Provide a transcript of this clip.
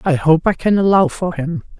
I hope I can allow for him.